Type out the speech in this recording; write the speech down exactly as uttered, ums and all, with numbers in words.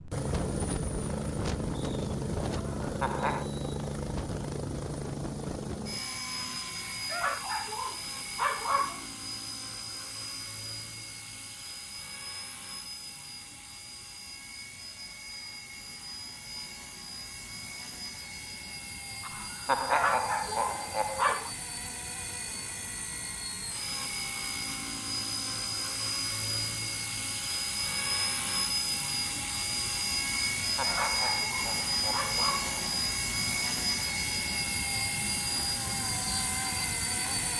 (no speech)